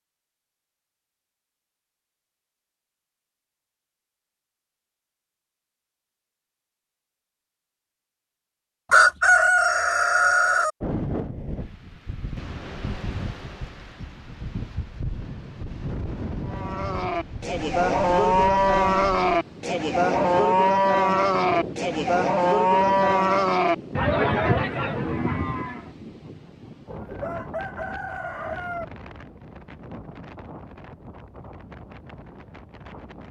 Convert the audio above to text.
(no speech)